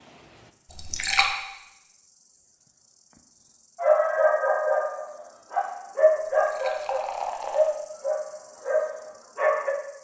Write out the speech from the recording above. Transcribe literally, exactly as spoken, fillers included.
(no speech)